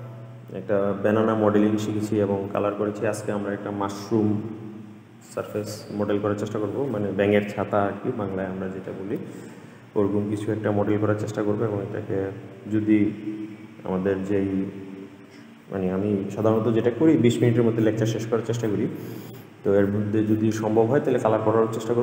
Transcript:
একটা banana modelling শিখেছি এবং কালার করেছি। আজকে আমরা একটা মাশরুম সারফেস মডেল করার চেষ্টা করব, মানে ব্যাঙের ছাতা আর কি বাংলায় আমরা যেটা বলি, ওরকম কিছু একটা মডেল করার চেষ্টা করব। এবং এটাকে যদি আমাদের যেই মানে আমি সাধারণত যেটা করি 20 মিনিটের মধ্যে লেকচার শেষ করার চেষ্টা করি, তো এর মধ্যে যদি সম্ভব হয় তাহলে কালার করার চেষ্টা করব।